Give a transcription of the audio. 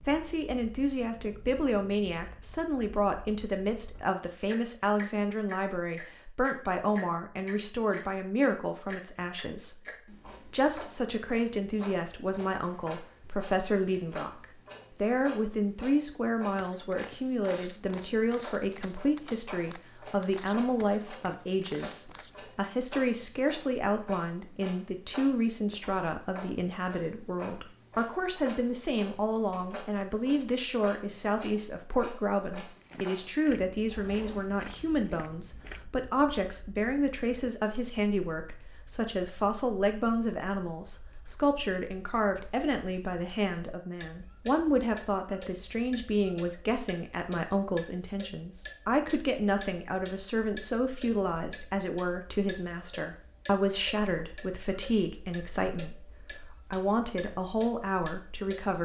Fancy and enthusiastic bibliomaniac suddenly brought into the midst of the famous Alexandrian library, burnt by Omar and restored by a miracle from its ashes. Just such a crazed enthusiast was my uncle, Professor Liedenbrock. There, within 3 square miles, were accumulated the materials for a complete history of the animal life of ages, a history scarcely outlined in the 2 recent strata of the inhabited world. Our course has been the same all along, and I believe this shore is southeast of Port Grouben. It is true that these remains were not human bones, but objects bearing the traces of his handiwork, such as fossil leg bones of animals, sculptured and carved evidently by the hand of man. One would have thought that this strange being was guessing at my uncle's intentions. I could get nothing out of a servant so feudalized, as it were, to his master. I was shattered with fatigue and excitement. I wanted a whole hour to recover